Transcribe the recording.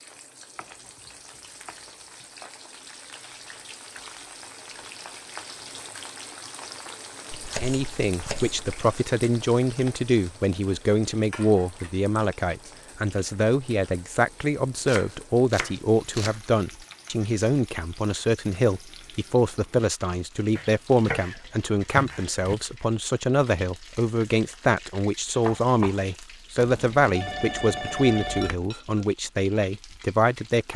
Anything which the prophet had enjoined him to do when he was going to make war with the Amalekites, and as though he had exactly observed all that he ought to have done. Reaching his own camp on a certain hill, he forced the Philistines to leave their former camp, and to encamp themselves upon such another hill, over against that on which Saul's army lay, so that a valley, which was between the two hills on which they lay, divided their camp